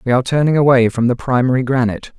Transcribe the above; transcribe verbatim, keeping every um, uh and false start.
We are turning away from the primary granite.